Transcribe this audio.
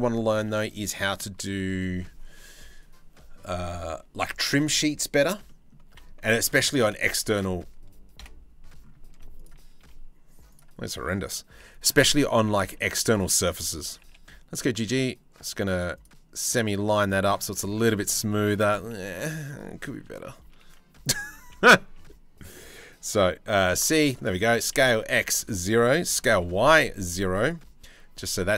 want to learn though is how to do like trim sheets better, and especially on external. That's horrendous, especially on like external surfaces. Let's go GG. Just gonna semi-line that up so it's a little bit smoother. Could be better. So C, there we go. Scale X 0, scale Y 0, just so that's